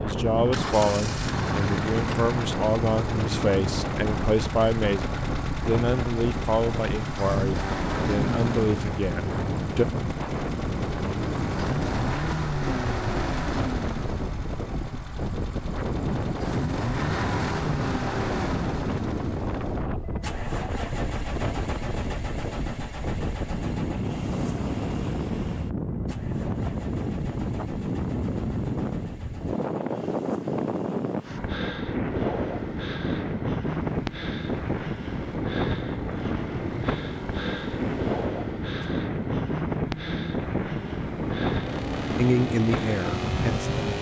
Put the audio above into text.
His jaw was fallen, and the grin first all gone from his face, and replaced by amazement, then unbelief followed by inquiry, then unbelief again. Hanging in the air, hence the